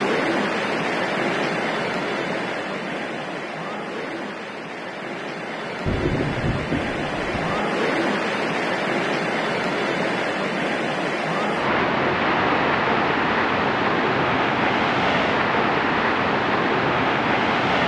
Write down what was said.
(no speech)